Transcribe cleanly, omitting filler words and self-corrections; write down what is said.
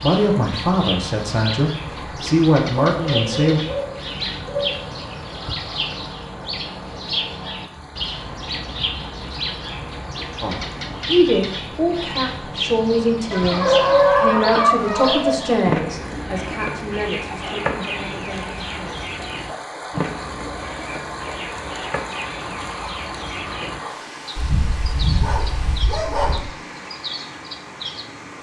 "Body of my father," said Sancho. "See what Martin and say." Edith, all cap, shawls and tears, came out to the top of the stairs as Captain Lennox was taking her on the deck.